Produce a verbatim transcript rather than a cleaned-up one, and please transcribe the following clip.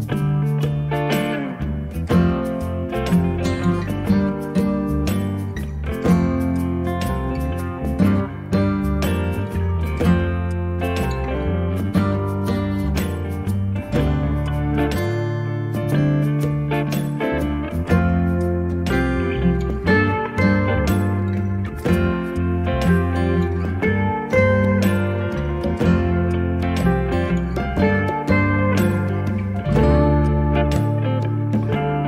(no speech)